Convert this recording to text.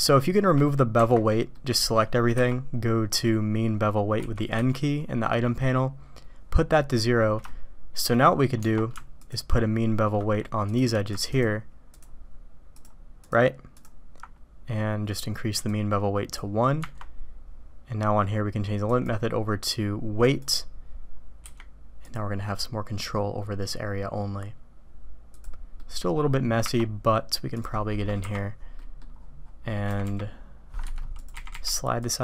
So if you can remove the bevel weight, just select everything, go to mean bevel weight with the N key in the item panel, put that to 0. So now what we could do is put a mean bevel weight on these edges here, right? And just increase the mean bevel weight to 1. And now on here we can change the limit method over to weight. And now we're going to have some more control over this area only. Still a little bit messy, but we can probably get in here and slide this